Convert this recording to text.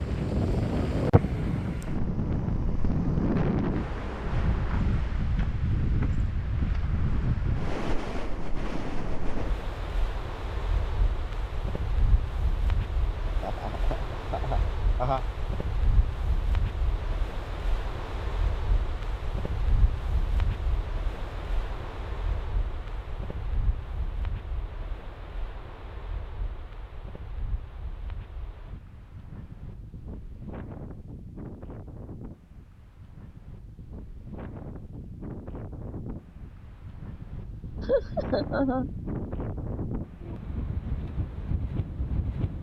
(no speech)